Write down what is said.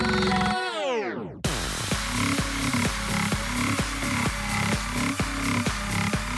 (no speech)